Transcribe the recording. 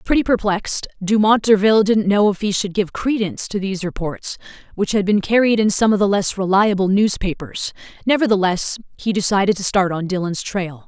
Pretty perplexed, Dumont d'Urville didn't know if he should give credence to these reports, which had been carried in some of the less reliable newspapers. Nevertheless, he decided to start on Dylan's trail.